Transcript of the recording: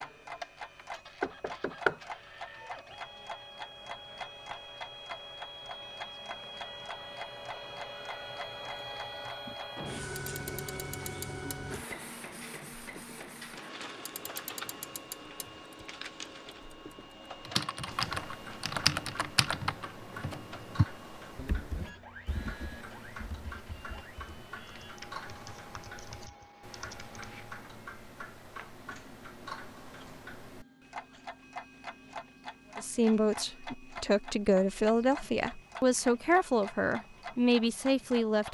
Steamboat took to go to Philadelphia. Was so careful of her, may be safely left